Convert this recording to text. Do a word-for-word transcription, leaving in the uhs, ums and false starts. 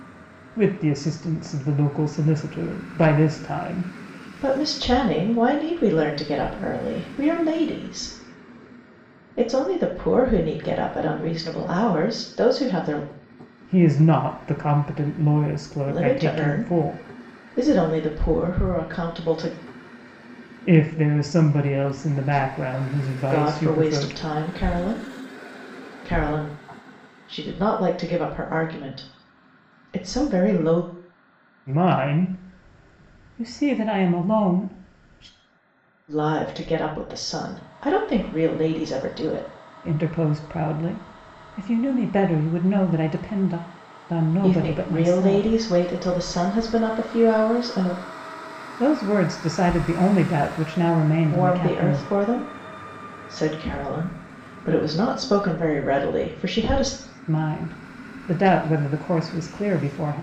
with the assistance of the local solicitor by this time. But Miss Channing, why need we learn to get up early? We are ladies. It's only the poor who need get up at unreasonable hours, those who have their... He is not the competent lawyer's clerk I take him for. Is it only the poor who are accountable to... If there is somebody else in the background whose advice God, you for waste of time, Carolyn. Carolyn, she did not like to give up her argument. It's so very low... Mine? You see that I am alone. Live to get up with the sun. I don't think real ladies ever do it. Interposed proudly. If you knew me better, you would know that I depend on, on nobody you think but real myself. Ladies wait until the sun has been up a few hours and... Those words decided the only doubt which now remained. Warm the earth for them? Said Carolyn. But it was not spoken very readily, for she had a mind. The doubt whether the course was clear before